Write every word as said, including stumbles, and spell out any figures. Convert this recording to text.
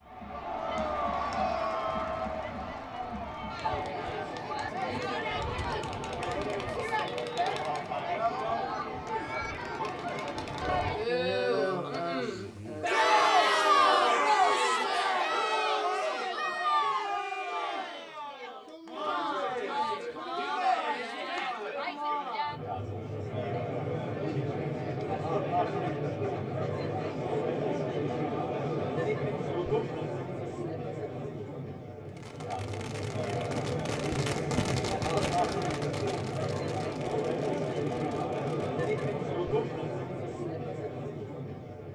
(no speech)